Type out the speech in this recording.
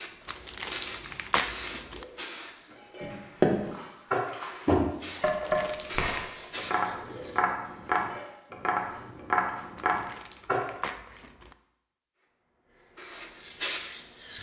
(no speech)